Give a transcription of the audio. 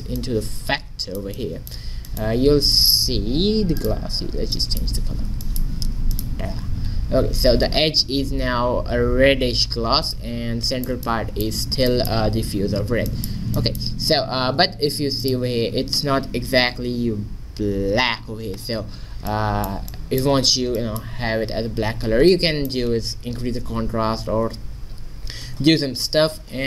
into the factor over here, you'll see the glass. Let's just change the color. Okay, so the edge is now a reddish gloss and central part is still a diffuse of red. Okay, so but if you see over here, it's not exactly black over here. So if once you have it as a black color, you can do is increase the contrast or do some stuff. And